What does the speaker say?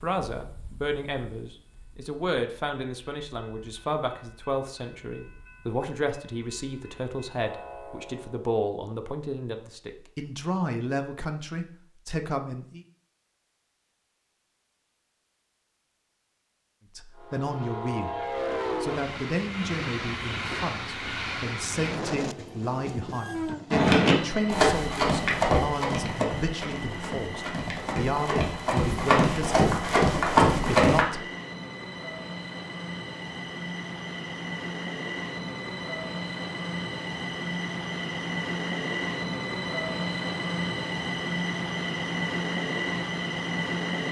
Brasa, burning embers, is a word found in the Spanish language as far back as the 12th century. With what address did he receive the turtle's head, which did for the ball on the pointed end of the stick? In dry, level country, take up and eat. Then on your wheel, so that the danger may be in front, then safety lie behind. In training soldiers, lines are literally enforced. The army will be ready to serve. If not,